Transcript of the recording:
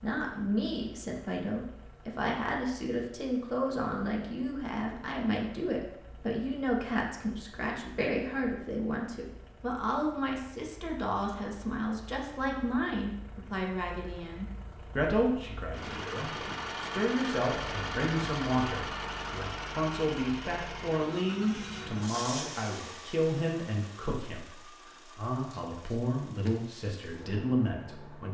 "Not me," said Fido. "If I had a suit of tin clothes on like you have, I might do it. But you know cats can scratch very hard if they want to." "But all of my sister dolls have smiles just like mine," replied Raggedy Ann. "Gretel," she cried to the girl, "stir yourself and bring me some water. When Hansel be fat or lean, tomorrow I will kill him and cook him." Ah, how the poor little sister did lament